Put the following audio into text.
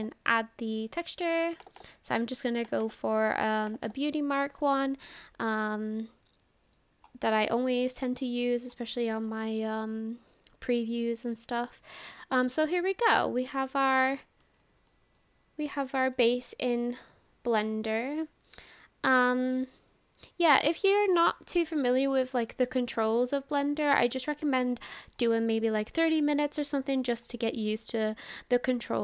and add the texture. So I'm just going to go for a beauty mark one that I always tend to use, especially on my previews and stuff. So here we go. We have our base in Blender. Yeah, if you're not too familiar with like the controls of Blender, I just recommend doing maybe like 30 minutes or something just to get used to the controls.